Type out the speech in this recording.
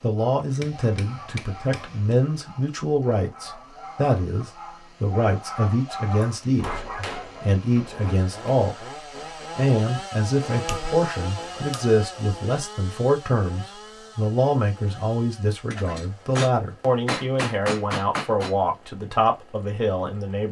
The law is intended to protect men's mutual rights, that is, the rights of each against each, and each against all, and, as if a proportion could exist with less than 4 terms, the lawmakers always disregard the latter. Morning, Hugh and Harry went out for a walk to the top of a hill in the neighborhood.